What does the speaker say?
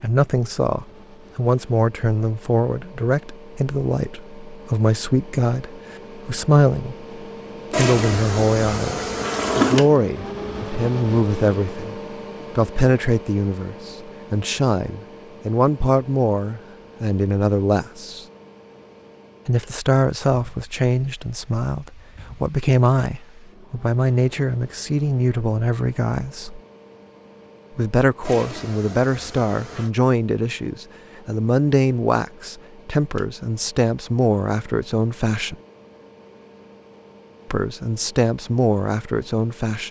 and nothing saw, and once more turned them forward, direct into the light of my sweet guide, who smiling kindled in her holy eyes. The glory of him who moveth everything doth penetrate the universe, and shine in one part more, and in another less. And if the star itself was changed and smiled, what became I, who by my nature am exceeding mutable in every guise? With better course and with a better star conjoined it issues, and the mundane wax tempers and stamps more after its own fashion.